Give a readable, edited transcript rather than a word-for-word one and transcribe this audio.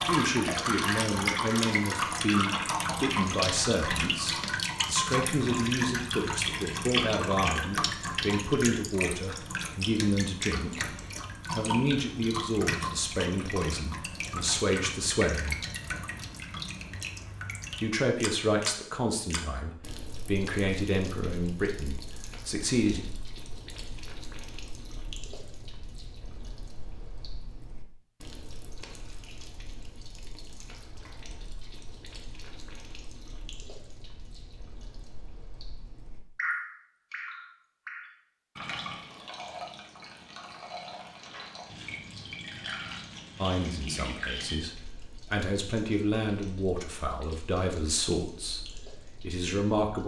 Usually we have known that when men have been bitten by serpents, the scrapings of leaves of books that were pulled out of Ireland, being put into water and given them to drink, have immediately absorbed the spreading poison and assuaged the swelling. Eutropius writes that Constantine, being created emperor in Britain, succeeded in some places, and has plenty of land and waterfowl of divers sorts. It is remarkable